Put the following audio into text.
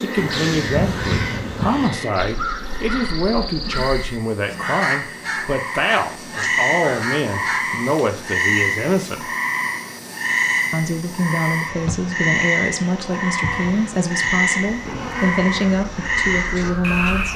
To continue that homicide, it is well to charge him with that crime, but thou, all men, knowest that he is innocent. Fonzie looking down in the faces with an air as much like Mr. King's as was possible, then finishing up with 2 or 3 little nods.